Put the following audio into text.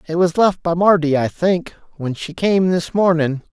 It was left by Marty, I think, when she came this morning.